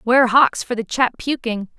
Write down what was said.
Wear Hawks for the chat puking.